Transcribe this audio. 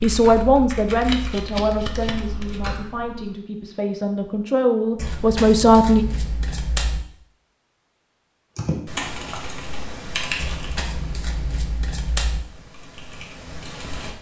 He saw at once that Ransford, however strenuously he might be fighting to keep his face under control, was most certainly